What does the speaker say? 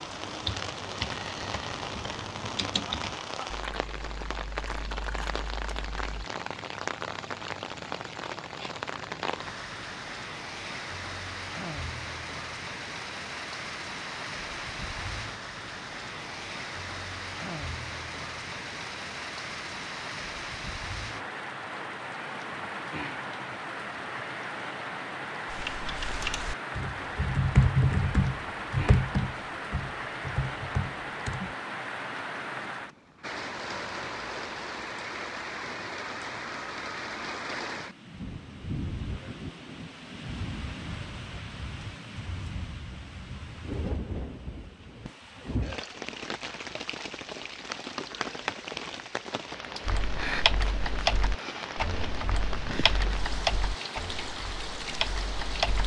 (no speech)